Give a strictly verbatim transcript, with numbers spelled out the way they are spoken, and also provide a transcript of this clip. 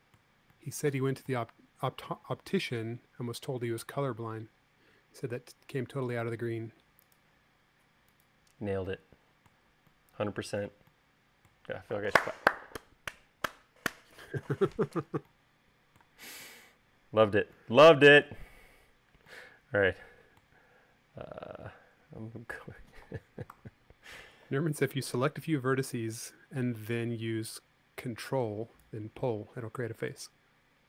He said he went to the op opt optician and was told he was colorblind. He said that came totally out of the green. Nailed it. one hundred percent. Yeah, I feel like I should clap. Loved it. Loved it. All right. Uh, I'm going. Nerman said if you select a few vertices and then use control, then pull, it'll create a face.